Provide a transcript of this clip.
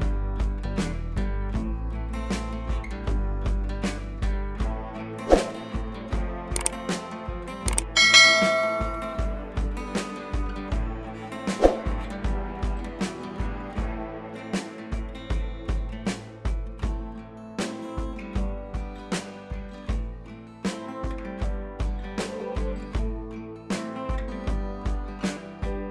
(no speech)